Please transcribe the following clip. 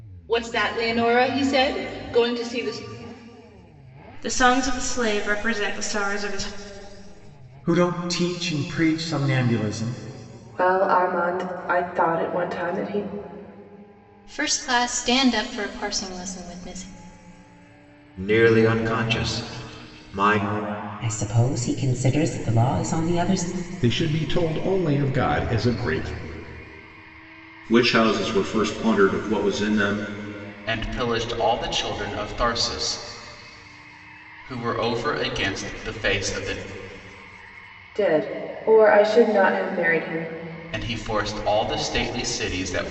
"What's that, Leonora?" he said, going to see the The sons of the slave represent the stars of his who don't teach and preach somnambulism. Well, Armand, I thought at one time that he... First class, stand up for a parsing lesson with Miss... Nearly unconscious. I suppose he considers that the law is on the other side. They should be told only of God as a great... Which houses were first plundered of what was in them, and pillaged all the children of Tharsis, who were over against the face of the... Dead, or I should not have married him. And he forced all the stately cities that